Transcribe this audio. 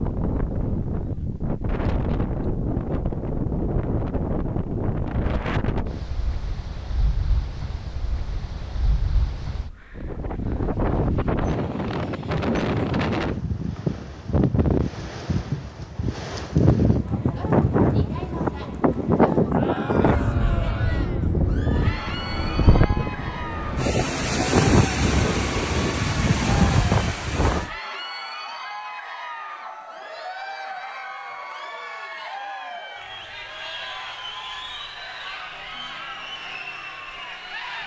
(no speech)